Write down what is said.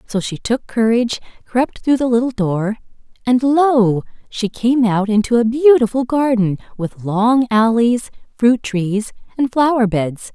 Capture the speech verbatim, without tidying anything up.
So she took courage, crept through the little door, and lo! She came out into a beautiful garden with long alleys, fruit trees, and flower beds.